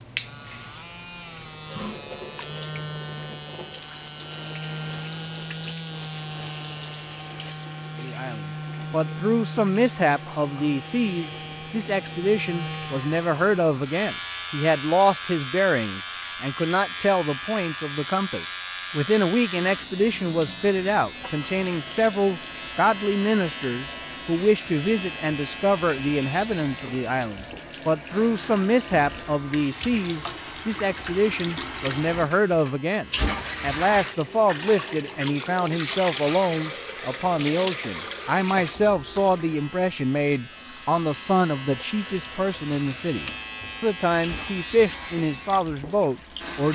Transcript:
But through some mishap of the seas, this expedition was never heard of again. He had lost his bearings and could not tell the points of the compass. Within a week, an expedition was fitted out, containing several godly ministers who wished to visit and discover the inhabitants of the island. But through some mishap of the seas, this expedition was never heard of again. At last the fog lifted and he found himself alone upon the ocean. I myself saw the impression made on the son of the chiefest person in the city. For the times he fished in his father's boat, or